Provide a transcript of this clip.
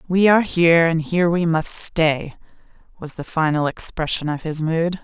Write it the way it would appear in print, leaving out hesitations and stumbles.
"We are here, and here we must stay," was the final expression of his mood.